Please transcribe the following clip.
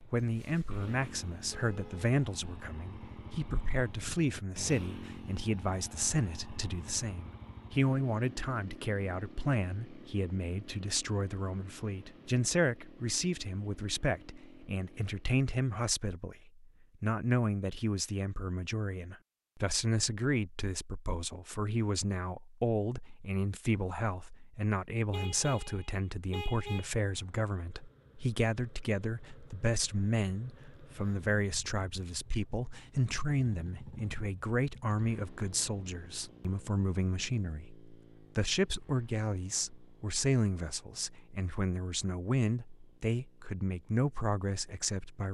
When the Emperor Maximus heard that the Vandals were coming, he prepared to flee from the city, and he advised the Senate to do the same. He only wanted time to carry out a plan he had made to destroy the Roman fleet. Genseric received him with respect and entertained him hospitably, not knowing that he was the Emperor Majorian. Festinus agreed to this proposal, for he was now old and in feeble health, and not able himself to attend to the important affairs of government. He gathered together the best men from the various tribes of his people and trained them into a great army of good soldiers for moving machinery. The ships or galleys were sailing vessels, and when there was no wind, they could make no progress except by